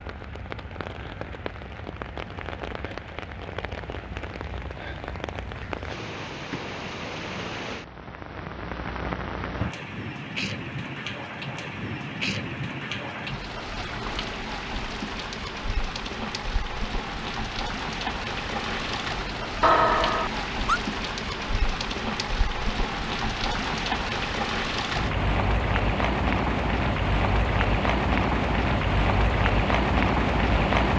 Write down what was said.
(no speech)